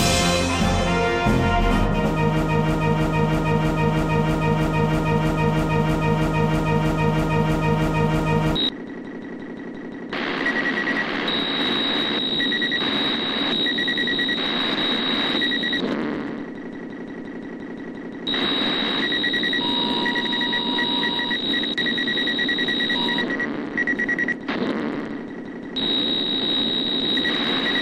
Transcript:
(no speech)